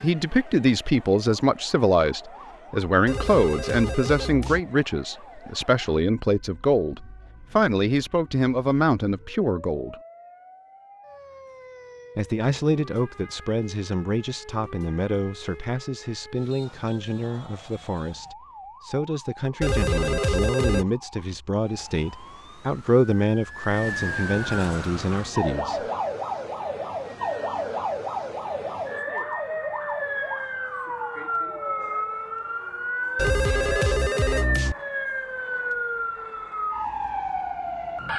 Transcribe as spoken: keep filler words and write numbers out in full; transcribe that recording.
He depicted these peoples as much civilized, as wearing clothes and possessing great riches, especially in plates of gold. Finally, he spoke to him of a mountain of pure gold. As the isolated oak that spreads his umbrageous top in the meadow surpasses his spindling congener of the forest, so does the country gentleman, alone in the midst of his broad estate, outgrow the man of crowds and conventionalities in our cities.